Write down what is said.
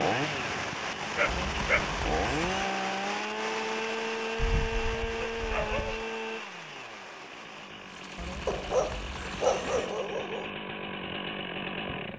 (no speech)